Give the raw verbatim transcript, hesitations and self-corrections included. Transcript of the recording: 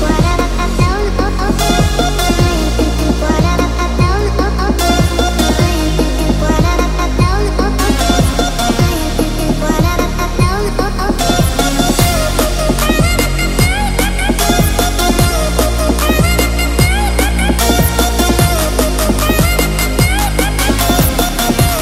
(no speech)